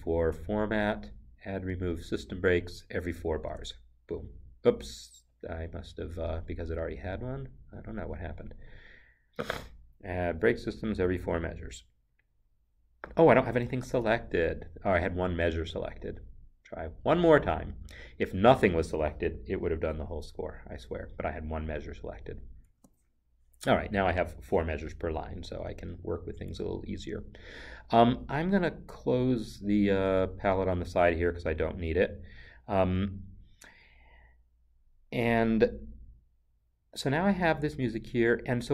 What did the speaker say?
For format, add remove system breaks every 4 bars. Boom. Oops, I must have, because it already had one, I don't know what happened. Add break systems every 4 measures. Oh, I don't have anything selected. Oh, I had 1 measure selected. Try one more time. If nothing was selected, it would have done the whole score, I swear, but I had 1 measure selected. All right, now I have 4 measures per line, so I can work with things a little easier. I'm going to close the palette on the side here because I don't need it. And so now I have this music here, and so